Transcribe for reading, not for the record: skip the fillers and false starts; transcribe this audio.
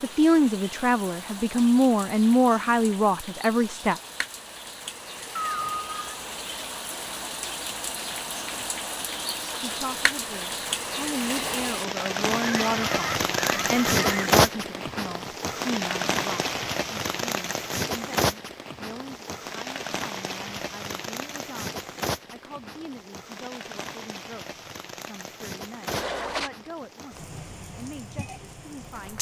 The feelings of the traveler have become more and more highly wrought at every step. He crosses the bridge, hung in mid-air over a roaring waterfall, and entered in the darkness of the tunnel, seen out of the rock. And then, knowing that the time had come when I would either do or die, I called vehemently to those who were holding the rope, some sturdy men, to let go at once, and made gestures signifying